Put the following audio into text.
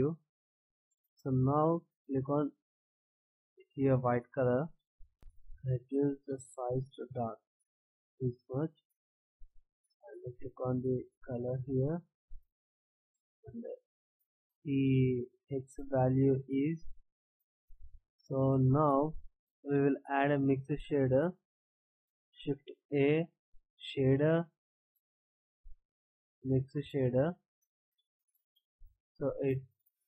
So now click on here white color, reduce the size to dark this much, and click on the color here, and the X value is. So now we will add a mixer shader. Shift A, shader, mixer shader. So it